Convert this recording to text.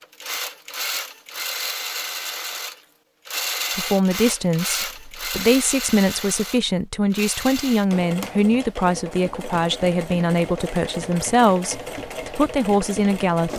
perform the distance, but these 6 minutes were sufficient to induce 20 young men who knew the price of the equipage they had been unable to purchase themselves to put their horses in a gallop